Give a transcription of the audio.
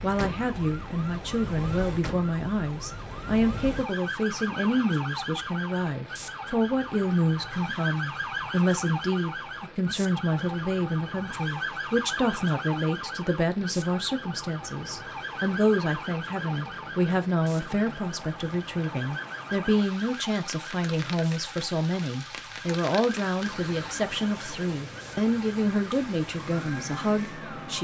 While I have you and my children well before my eyes, I am capable of facing any news which can arrive. For what ill news can come, unless indeed it concerns my little babe in the country, which doth not relate to the badness of our circumstances, and those, I thank Heaven, we have now a fair prospect of retrieving, there being no chance of finding homes for so many. They were all drowned with the exception of 3. Then giving her good natured governess a hug, she